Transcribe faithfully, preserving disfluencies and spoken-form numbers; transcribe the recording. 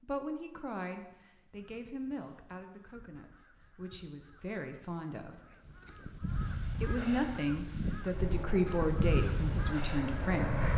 But when he cried, they gave him milk out of the coconuts, which he was very fond of. It was nothing that the decree bore date since his return to France.